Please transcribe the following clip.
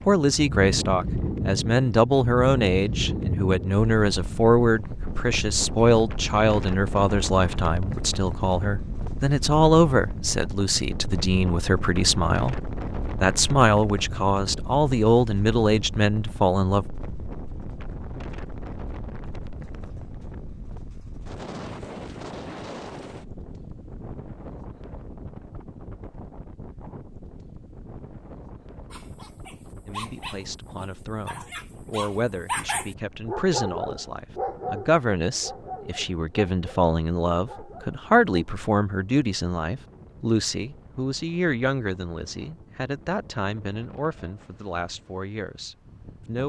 Poor Lizzie Greystock, as men double her own age, and who had known her as a forward, capricious, spoiled child in her father's lifetime, would still call her. "Then it's all over," said Lucy to the Dean with her pretty smile. That smile which caused all the old and middle-aged men to fall in love. And be placed upon a throne, or whether he should be kept in prison all his life. A governess, if she were given to falling in love, could hardly perform her duties in life. Lucy, who was a year younger than Lizzie, had at that time been an orphan for the last 4 years. No